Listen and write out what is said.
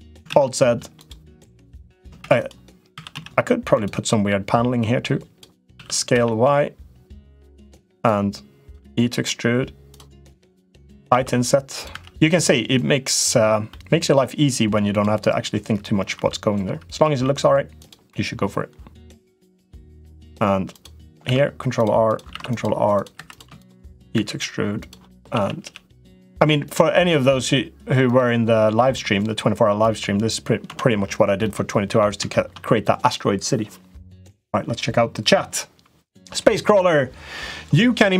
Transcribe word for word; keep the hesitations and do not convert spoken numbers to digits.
Alt Z. I, I could probably put some weird paneling here too. Scale Y. And E to extrude. I to inset. You can see it makes uh, makes your life easy when you don't have to actually think too much what's going there. As long as it looks alright, you should go for it. And here, Control R, Control R, E to extrude. And I mean, for any of those who, who were in the live stream, the twenty-four hour live stream, this is pretty, pretty much what I did for twenty-two hours to create that asteroid city. All right, let's check out the chat. Space Crawler, you can